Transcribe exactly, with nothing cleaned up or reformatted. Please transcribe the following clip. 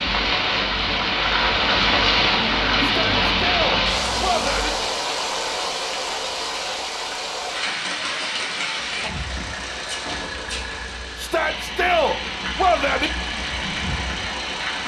Stand still! Well then...